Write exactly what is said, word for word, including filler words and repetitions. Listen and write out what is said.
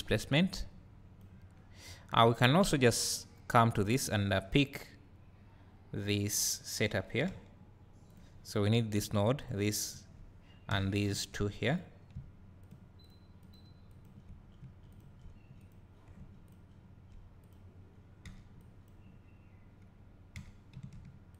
displacement. Uh, we can also just come to this and uh, pick this setup here. So we need this node, this and these two here.